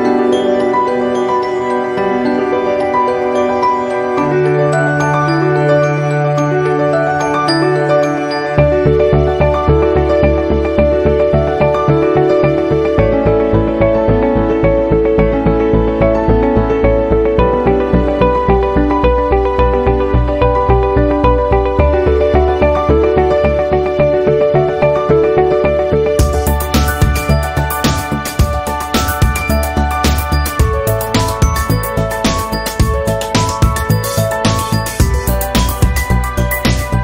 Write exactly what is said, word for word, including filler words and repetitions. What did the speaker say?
(no speech)